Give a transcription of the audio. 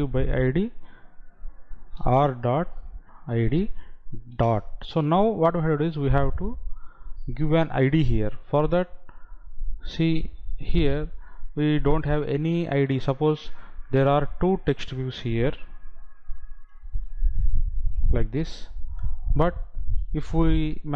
by id r dot id dot. So now what we have to do is we have to give an id here. For that, see here we don't have any id. Suppose there are two text views here like this, but if we